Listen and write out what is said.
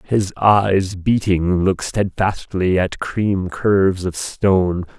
his eyes beating look steadfastly at cream curves of stone,